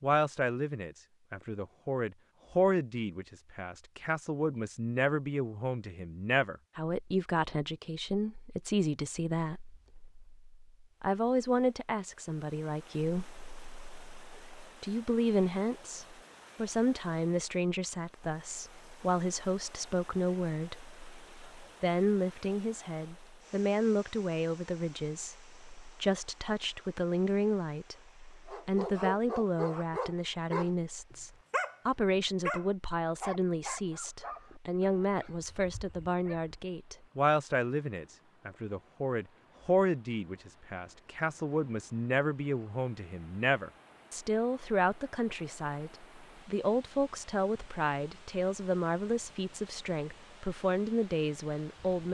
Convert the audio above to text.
whilst I live in it, after the horrid deed which has passed, Castlewood must never be a home to him, never. Howat, you've got an education. It's easy to see that. I've always wanted to ask somebody like you. Do you believe in hants? For some time the stranger sat thus, while his host spoke no word. Then, lifting his head, the man looked away over the ridges, just touched with the lingering light, and the valley below wrapped in the shadowy mists. Operations at the woodpile suddenly ceased, and young Matt was first at the barnyard gate. Whilst I live in it, after the horrid deed which has passed, Castlewood must never be a home to him, never. Still, throughout the countryside, the old folks tell with pride tales of the marvelous feats of strength performed in the days when old